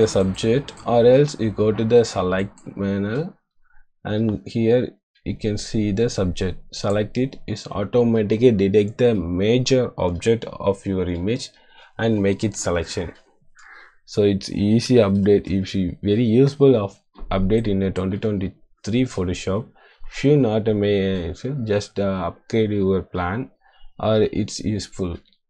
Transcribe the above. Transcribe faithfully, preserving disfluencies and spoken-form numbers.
the subject, or else you go to the select panel and here you can see the subject. Select it, is automatically detect the major object of your image and make it selection. So it's easy update, it's very useful of update in a twenty twenty-three Photoshop. If you not a just uh, upgrade your plan, or it's useful.